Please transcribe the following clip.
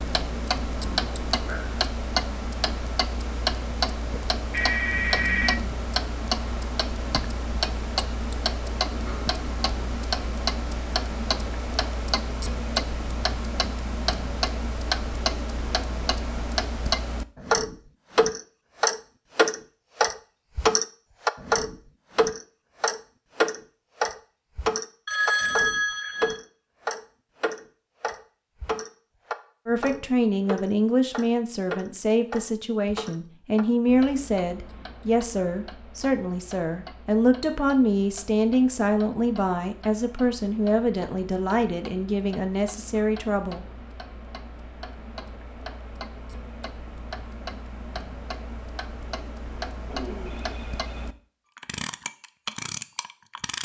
Perfect training of an English manservant saved the situation, and he merely said, "Yes, sir," "Certainly, sir," and looked upon me, standing silently by, as a person who evidently delighted in giving unnecessary trouble.